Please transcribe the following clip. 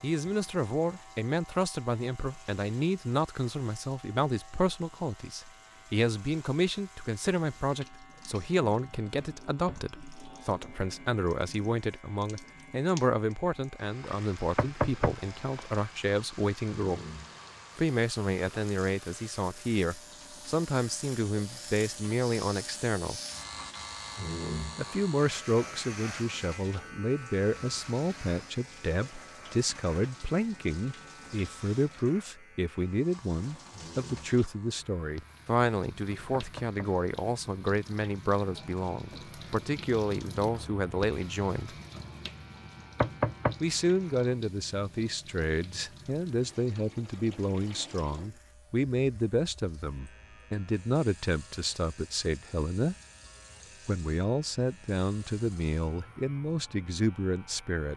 He is Minister of War, a man trusted by the Emperor, and I need not concern myself about his personal qualities. He has been commissioned to consider my project, so he alone can get it adopted, thought Prince Andrew as he waited among a number of important and unimportant people in Count Arakcheyev's waiting room. Freemasonry, at any rate as he saw it here, sometimes seemed to him based merely on external. A few more strokes of winter's shovel laid bare a small patch of damp, discolored planking, a further proof, if we needed one, of the truth of the story. Finally, to the fourth category also a great many brothers belonged, particularly those who had lately joined. We soon got into the southeast trades, and as they happened to be blowing strong, we made the best of them, and did not attempt to stop at St. Helena, when we all sat down to the meal in most exuberant spirit.